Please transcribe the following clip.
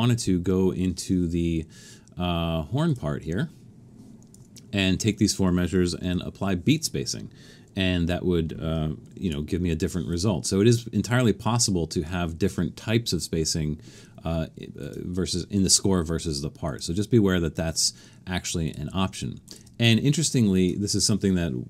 wanted to go into the horn part here and take these 4 measures and apply beat spacing, and that would give me a different result. So it is entirely possible to have different types of spacing versus in the score versus the part. So just be aware that that's actually an option. And interestingly, this is something that